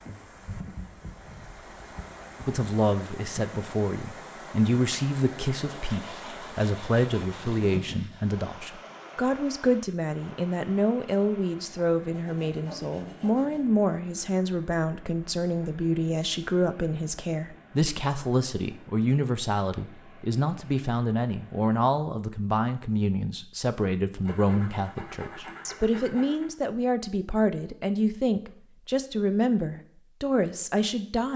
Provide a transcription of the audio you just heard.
of love is set before you, and you receive the kiss of peace as a pledge of your filiation and adoption. God was good to Maddie in that no ill weeds throve in her maiden soul. More and more his hands were bound concerning the beauty as she grew up in his care. This Catholicity or universality is not to be found in any or in all of the combined communions separated from the Roman Catholic Church. But if it means that we are to be parted, and you think, just to remember, Doris, I should die